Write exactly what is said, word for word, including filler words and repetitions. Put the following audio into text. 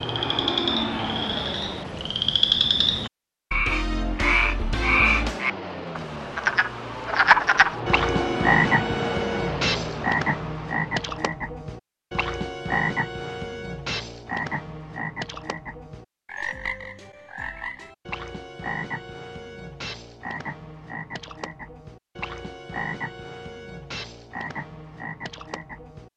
(no speech)